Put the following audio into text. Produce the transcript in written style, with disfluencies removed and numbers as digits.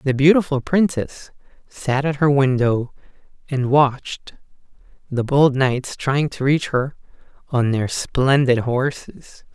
The beautiful princess sat at her window and watched the bold knights trying to reach her on their splendid horses.